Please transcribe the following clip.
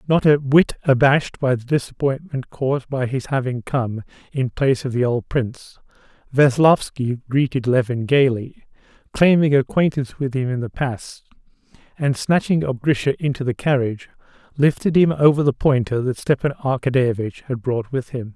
not a whit abashed by the disappointment caused by his having come in place of the old prince. Veslovsky greeted Levin gaily, claiming acquaintance with him in the past, and snatching Grisha into the carriage, lifted him over the pointer that Stepan Arkadyevitch had brought with him.